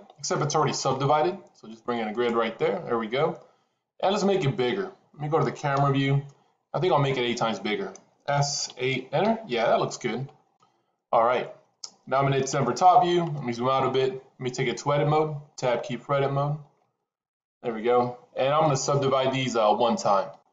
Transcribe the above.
except it's already subdivided. So just bring in a grid right there. There we go. And let's make it bigger. Let me go to the camera view. I think I'll make it 8 times bigger. S8, enter. Yeah, that looks good. All right. Now I'm going to hit center top view. Let me zoom out a bit. Let me take it to edit mode. Tab key for edit mode. There we go. And I'm going to subdivide these one time.